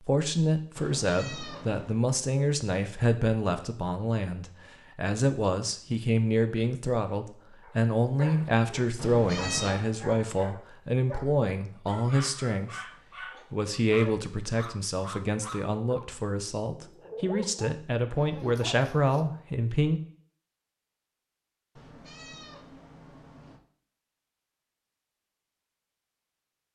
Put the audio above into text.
Fortunate for Zeb that the Mustanger's knife had been left upon land. As it was, he came near being throttled, and only after throwing aside his rifle and employing all his strength was he able to protect himself against the unlooked-for assault. He reached it at a point where the chaparral in pink